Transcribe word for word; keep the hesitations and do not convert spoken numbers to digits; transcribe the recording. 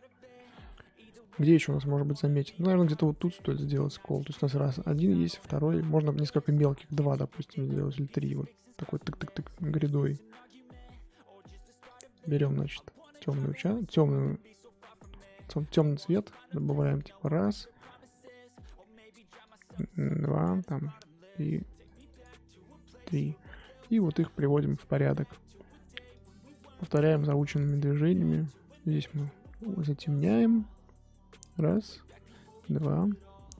Где еще у нас может быть заметен? Ну, наверное, где-то вот тут стоит сделать скол. То есть у нас раз один есть, второй. Можно несколько мелких, два, допустим, сделать, или три. Вот такой тык-тык-тык грядой. Берем, значит, темный участок, темный, темный цвет. Добавляем типа раз, два, там, и три. И вот их приводим в порядок. Повторяем заученными движениями. Здесь мы затемняем. Раз, два,